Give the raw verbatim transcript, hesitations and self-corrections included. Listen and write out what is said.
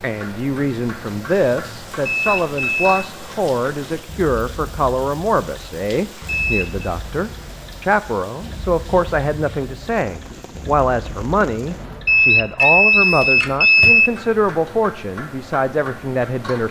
And you reason from this that Sullivan's lost cord is a cure for cholera morbus, eh? Sneered the doctor. Chaperone, so of course I had nothing to say. While as for money, she had all of her mother's not inconsiderable fortune, besides everything that had been her